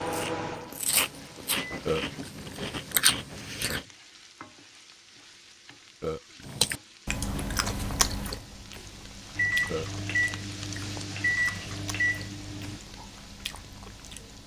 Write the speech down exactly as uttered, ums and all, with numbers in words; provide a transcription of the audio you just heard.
Uh. Uh. Uh.